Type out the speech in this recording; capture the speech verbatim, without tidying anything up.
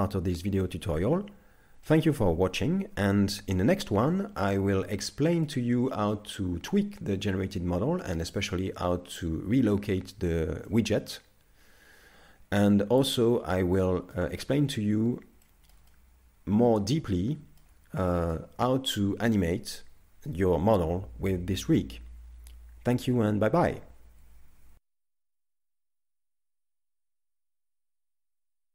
out of this video tutorial. Thank you for watching, and in the next one I will explain to you how to tweak the generated model and especially how to relocate the widget. And also I will uh, explain to you more deeply uh, how to animate your model with this rig. Thank you and bye bye.